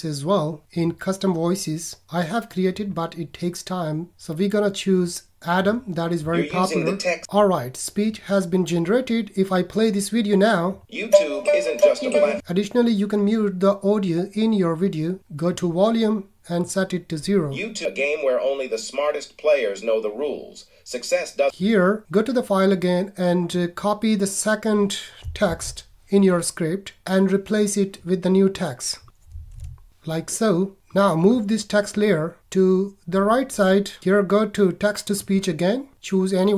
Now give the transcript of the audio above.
as well in custom voices. I have created, but it takes time. So we're gonna choose Adam. That is very popular. Alright, speech has been generated. If I play this video now, YouTube isn't just a platform. Additionally, you can mute the audio in your video. Go to volume and set it to 0. YouTube, a game where only the smartest players know the rules. Success does. Here, go to the file again and copy the second text in your script and replace it with the new text. Like so. Now move this text layer to the right side. Here, go to text to speech again. Choose any